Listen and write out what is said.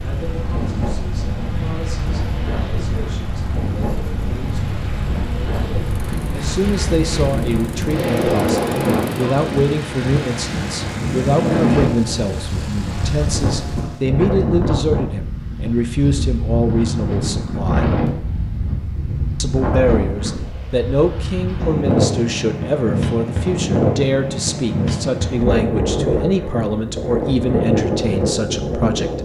Ethical processes, policies, and organizations used. As soon as they saw a retreatment process, without waiting for new incidents, without covering themselves with new pretenses, they immediately deserted him and refused him all reasonable supply. Barriers that no king or minister should ever for the future dare to speak such a language to any parliament or even entertain such a project.